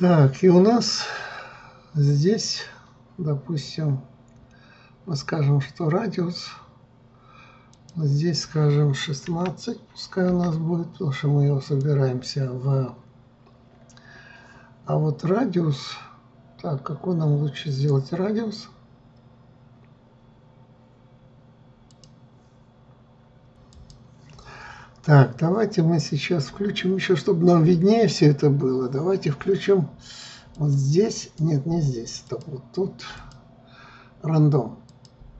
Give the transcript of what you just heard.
Так, и у нас здесь, допустим, мы скажем, что радиус, здесь скажем 16, пускай у нас будет, потому что мы его собираемся в... А вот радиус, так, какой нам лучше сделать радиус? Так, давайте мы сейчас включим еще, чтобы нам виднее все это было. Давайте включим вот здесь. Нет, не здесь. Стоп, вот тут. Рандом.